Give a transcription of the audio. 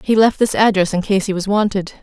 He left this address in case he was wanted.